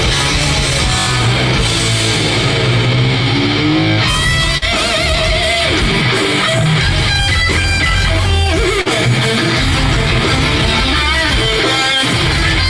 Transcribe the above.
(no speech)